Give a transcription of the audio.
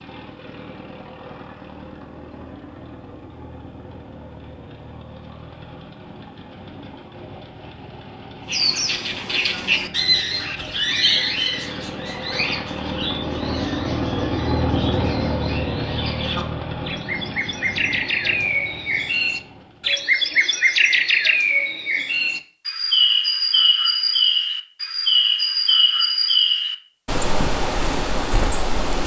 (no speech)